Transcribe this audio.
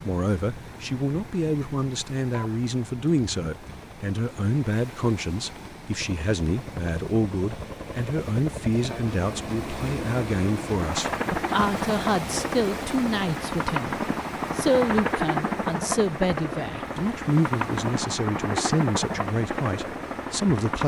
Moreover, she will not be able to understand our reason for doing so, and her own bad conscience, if she has any, bad or good, and her own fears and doubts will play our game for us. Arthur had still 2 knights with him, Sir Lucan and Sir Bedivere. Much movement was necessary to ascend such a great height. Some of the